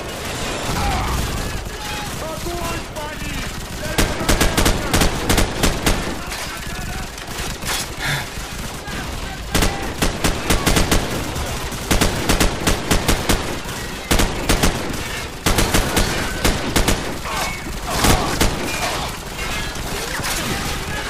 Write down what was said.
(no speech)